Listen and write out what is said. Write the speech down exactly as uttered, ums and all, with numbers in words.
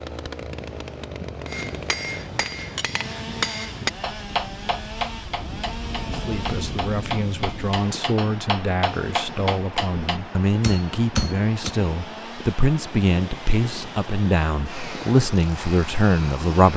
Sleep as the ruffians with drawn swords and daggers stole upon them. Come in and keep very still. The prince began to pace up and down, listening for the return of the robbers.